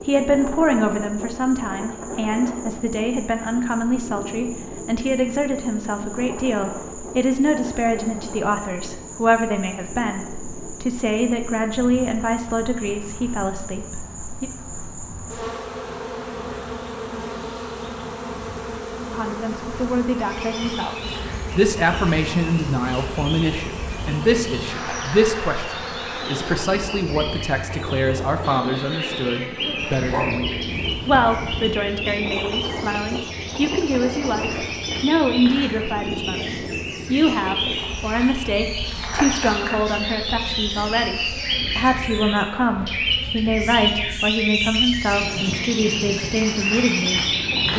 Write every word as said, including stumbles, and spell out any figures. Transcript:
He had been poring over them for some time, and, as the day had been uncommonly sultry, and he had exerted himself a great deal, it is no disparagement to the authors, whoever they may have been, to say that gradually and by slow degrees he fell asleep. Conference with the worthy doctor himself. This affirmation and denial form an issue, and this issue, this question, is precisely what the text declares our fathers understood better than we. Well, rejoined Harry Maylie, smiling, you can do as you like. No, indeed, replied his mother. You have, or a mistake, too strong a hold on her affections already. Perhaps he will not come. He may write, or he may come himself and studiously abstain from meeting me.